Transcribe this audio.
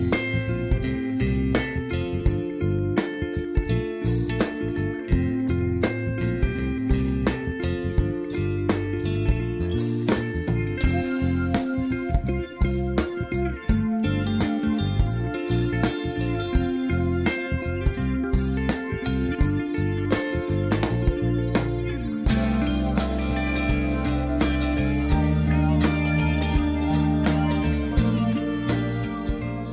(no speech)